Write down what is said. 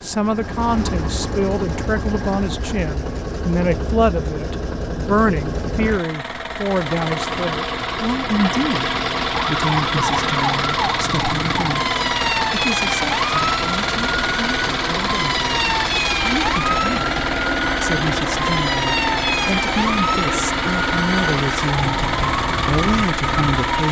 Some of the contents spilled and trickled upon his chin, and then a flood of it, burning fury, poured down his throat. "Oh, indeed," returned Mrs. Tyrrell, stepping within. "It is a sad fact that I can't account for already." "Anything to add," said Mrs. Tyrrell, "than to beyond this I can never resume. But where to find occasion